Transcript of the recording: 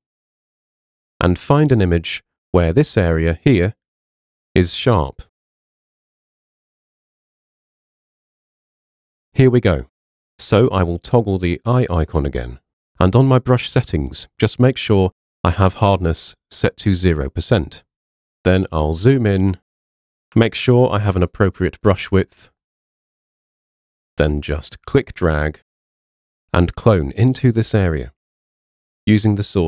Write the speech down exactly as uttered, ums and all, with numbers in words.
and find an image where this area here is sharp. Here we go. So I will toggle the eye icon again, and on my brush settings, just make sure I have hardness set to zero percent. Then I'll zoom in, make sure I have an appropriate brush width, then just click drag and clone into this area, using the source